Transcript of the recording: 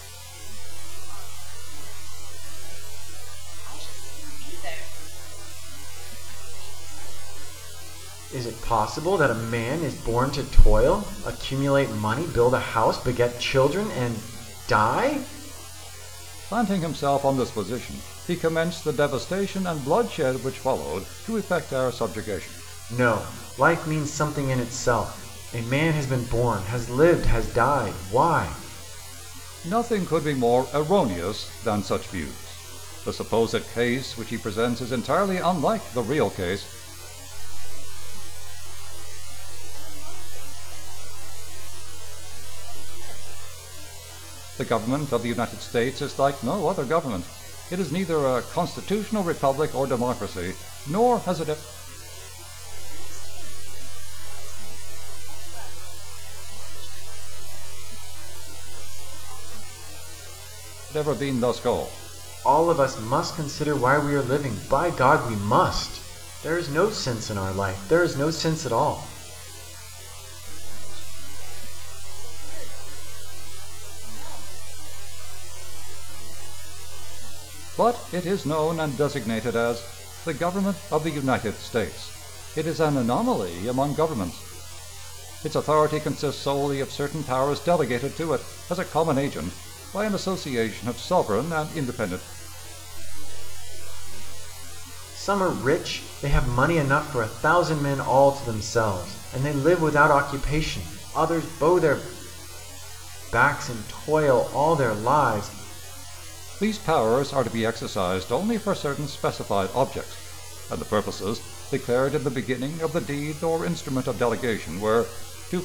Is it possible that a man is born to toil, accumulate money, build a house, beget children, and die? Planting himself on this position, he commenced the devastation and bloodshed which followed to effect our subjugation. No, life means something in itself. A man has been born, has lived, has died. Why? Nothing could be more erroneous than such views. The supposed case which he presents is entirely unlike the real case. The government of the United States is like no other government. It is neither a constitutional republic or democracy, nor has it ever been thus called. All of us must consider why we are living. By God, we must. There is no sense in our life. There is no sense at all. But it is known and designated as the government of the United States. It is an anomaly among governments. Its authority consists solely of certain powers delegated to it as a common agent by an association of sovereign and independent. Some are rich, they have money enough for 1,000 men all to themselves, and they live without occupation. Others bow their backs and toil all their lives. These powers are to be exercised only for certain specified objects, and the purposes declared in the beginning of the deed or instrument of delegation were to